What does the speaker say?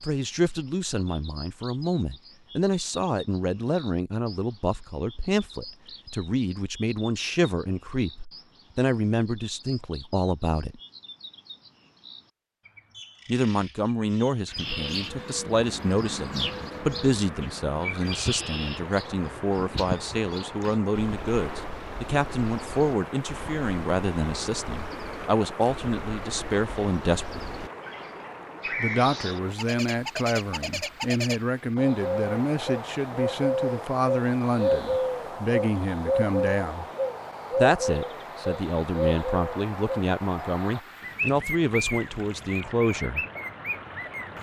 phrase drifted loose on my mind for a moment, and then I saw it in red lettering on a little buff-colored pamphlet, to read which made one shiver and creep. Then I remembered distinctly all about it. Neither Montgomery nor his companion took the slightest notice of me, but busied themselves in assisting and directing the 4 or 5 sailors who were unloading the goods. The captain went forward, interfering rather than assisting. I was alternately despairful and desperate. The doctor was then at Clavering, and had recommended that a message should be sent to the father in London, begging him to come down. "That's it," said the elder man promptly, looking at Montgomery, and all 3 of us went towards the enclosure.